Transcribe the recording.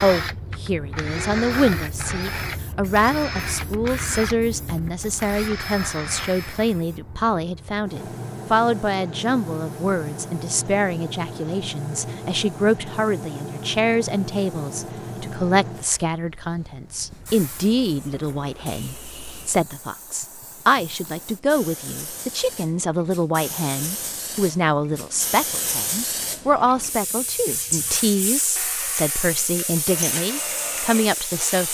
Oh, here it is on the window seat. A rattle of spools, scissors, and necessary utensils showed plainly that Polly had found it, followed by a jumble of words and despairing ejaculations as she groped hurriedly under chairs and tables to collect the scattered contents. "Indeed, Little White Hen," said the fox. "I should like to go with you." The chickens of the Little White Hen, who was now a little speckled hen, were all speckled too. "And tease," said Percy indignantly, coming up to the sofa